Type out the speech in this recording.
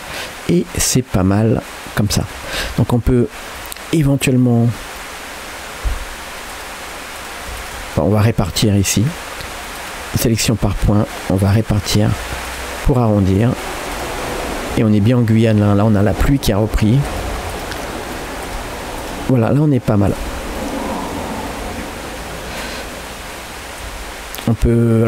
Et c'est pas mal comme ça. Donc on peut éventuellement... Bon, on va répartir ici. Sélection par point, on va répartir pour arrondir. Et on est bien en Guyane là. Là on a la pluie qui a repris. Voilà, là on est pas mal. On peut...